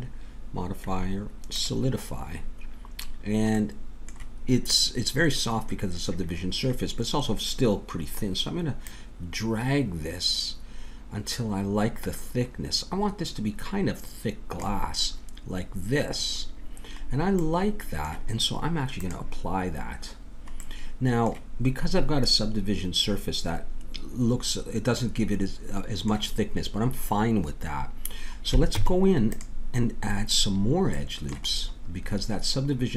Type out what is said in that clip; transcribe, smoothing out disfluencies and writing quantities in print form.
modifier solidify, and it's very soft because of the subdivision surface, but it's also still pretty thin. So I'm going to drag this until I like the thickness. I want this to be kind of thick glass like this, and I like that, and so I'm actually going to apply that. Now, because I've got a subdivision surface that looks, it doesn't give it as much thickness, but I'm fine with that. So let's go in and add some more edge loops, because that subdivision